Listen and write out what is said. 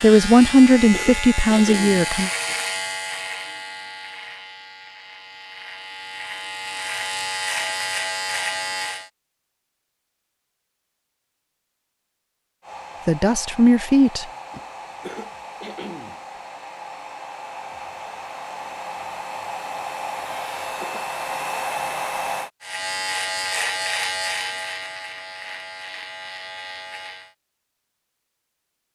There is 150 pounds a year coming. The dust from your feet.